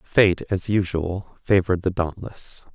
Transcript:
Fate, as usual, favored the dauntless.